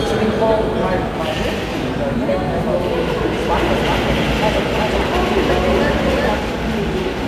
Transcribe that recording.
(no speech)